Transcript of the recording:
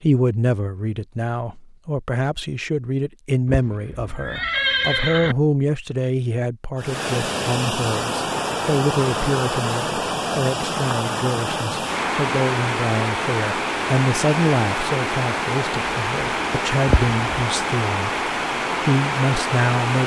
He would never read it now, or perhaps he should read it in memory of her whom yesterday he had parted with unheard, her little Puritan look, her external girlishness, her golden brown hair, and the sudden laugh so characteristic of her, which had been his theme. He must now make